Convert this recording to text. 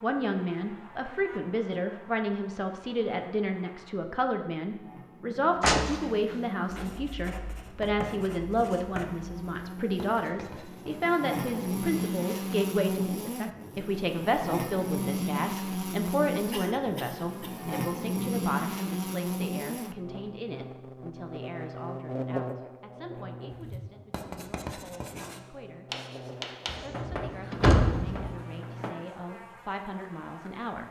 One young man, a frequent visitor, finding himself seated at dinner next to a colored man, resolved to keep away from the house in future, but as he was in love with one of Mrs. Mott's pretty daughters, he found that his principles gave way to his affection. If we take a vessel filled with this gas and pour it into another vessel, it will sink to the bottom and displace the air contained in it until the air is all driven out. At some point equidistant between the North Pole and the equator, the surface of the Earth is moving at a rate, say, of 500 miles an hour.